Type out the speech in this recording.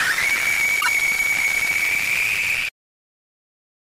(no speech)